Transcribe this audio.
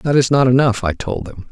That is not enough, I told them.